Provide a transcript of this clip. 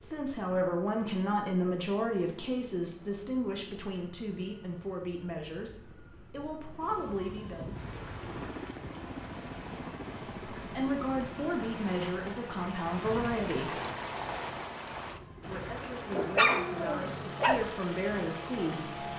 Since, however, one cannot in the majority of cases distinguish between 2-beat and 4-beat measures, it will probably be best and regard 4-beat measure as a compound variety. Where effort is recognized to clear from bearing seed,